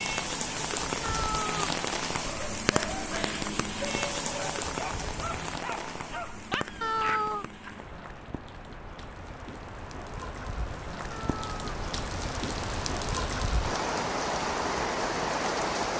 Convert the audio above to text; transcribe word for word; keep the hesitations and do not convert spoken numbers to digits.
(no speech)